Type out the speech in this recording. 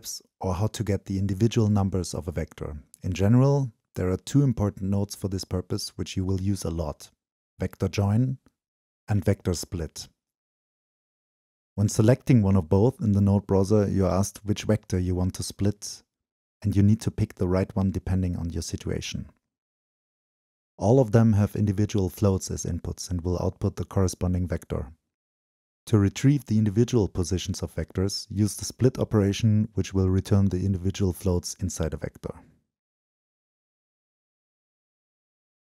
or how to get the individual numbers of a vector. In general, there are two important nodes for this purpose which you will use a lot: vector join and vector split. When selecting one of both in the node browser, you're asked which vector you want to split, and you need to pick the right one depending on your situation. All of them have individual floats as inputs and will output the corresponding vector. To retrieve the individual positions of vectors, use the split operation, which will return the individual floats inside a vector.